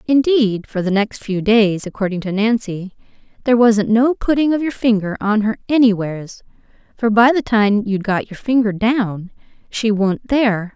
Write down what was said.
Indeed, for the next few days, according to Nancy, there wasn't no putting of your finger on her anywheres, for by the time you'd got your finger down, she wa'n't there